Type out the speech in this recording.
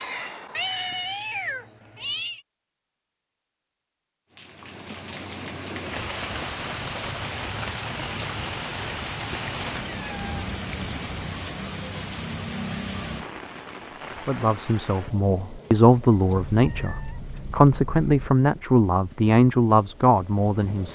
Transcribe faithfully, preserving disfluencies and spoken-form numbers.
but loves himself more, is of the law of nature. Consequently, from natural love, the angel loves God more than himself.